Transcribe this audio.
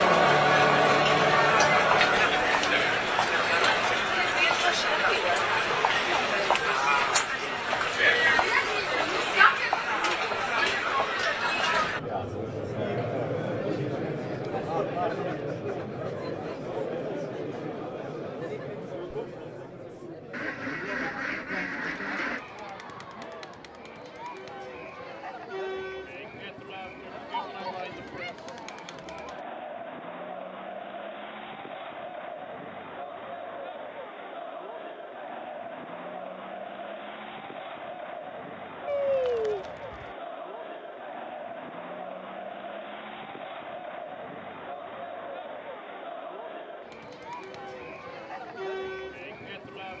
Inget